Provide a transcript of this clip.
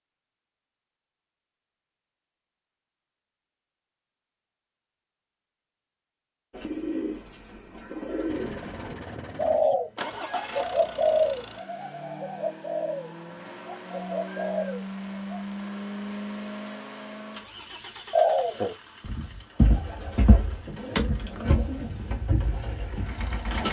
(no speech)